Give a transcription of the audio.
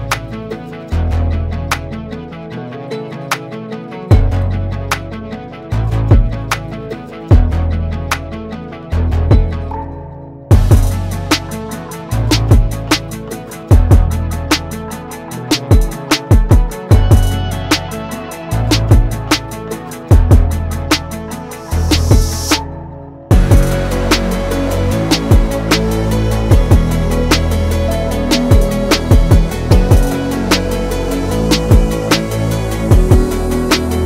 (no speech)